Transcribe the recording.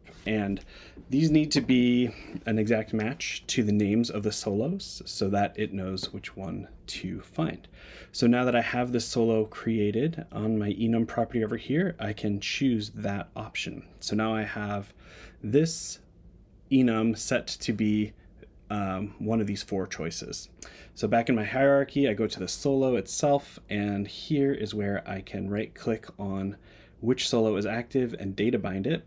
And these need to be an exact match to the names of the solos so that it knows which one to find. So now that I have this solo created on my enum property over here, I can choose that option. So now I have this enum set to be one of these 4 choices. So back in my hierarchy, I go to the solo itself, and here is where I can right click on which solo is active and data bind it.